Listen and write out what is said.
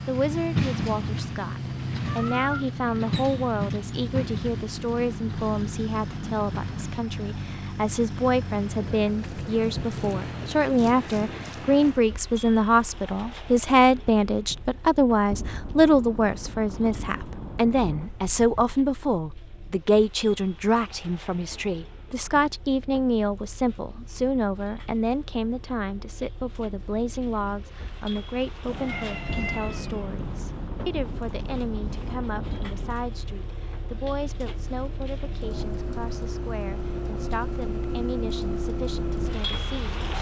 The Wizard was Walter Scott, and now he found the whole world as eager to hear the stories and poems he had to tell about his country as his boy friends had been years before. Shortly after, Green Breeks was in the hospital, his head bandaged, but otherwise little the worse for his mishap. And then, as so often before, the gay children dragged him from his tree. The Scotch evening meal was simple, soon over, and then came the time to sit before the blazing logs on the great open hearth and tell stories. They waited for the enemy to come up from the side street. The boys built snow fortifications across the square and stocked them with ammunition sufficient to stand a siege.